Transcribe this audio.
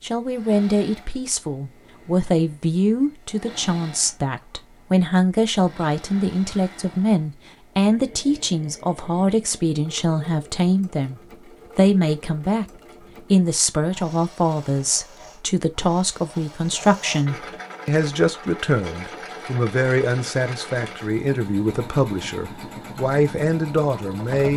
Shall we render it peaceful, with a view to the chance that, when hunger shall brighten the intellect of men, and the teachings of hard experience shall have tamed them, they may come back, in the spirit of our fathers, to the task of reconstruction. He has just returned from a very unsatisfactory interview with a publisher. Wife and daughter may